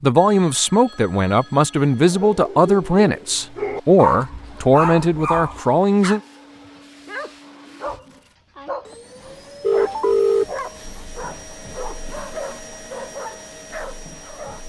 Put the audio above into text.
The volume of smoke that went up must have been visible to other planets, or tormented with our crawlings.